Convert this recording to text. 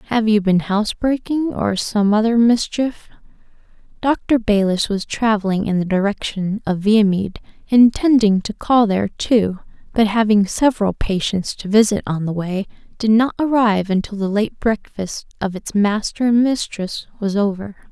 Have you been housebreaking or some other mischief?" Dr. Bayless was traveling in the direction of Viamede, intending to call there too, but having several patients to visit on the way, did not arrive until the late breakfast of its master and mistress was over.